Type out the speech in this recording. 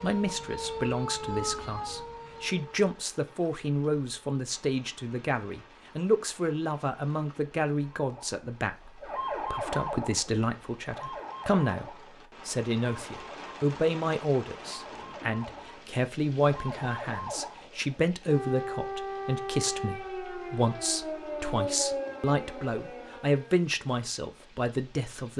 My mistress belongs to this class. She jumps the 14 rows from the stage to the gallery and looks for a lover among the gallery gods at the back. Puffed up with this delightful chatter. "Come now," said Enothea, "obey my orders," and, carefully wiping her hands, she bent over the cot and kissed me. Once, twice. Light blow. I avenged myself by the death of the